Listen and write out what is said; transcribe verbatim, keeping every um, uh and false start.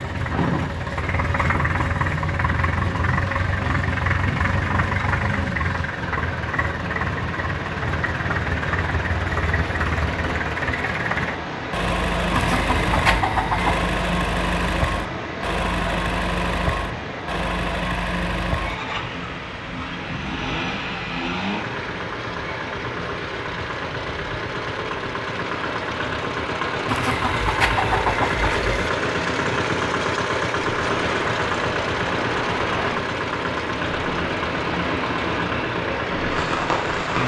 (no speech)